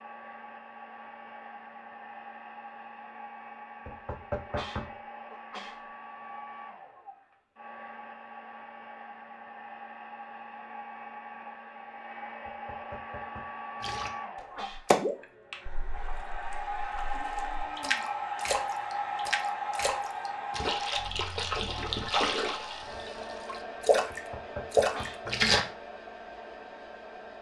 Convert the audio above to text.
(no speech)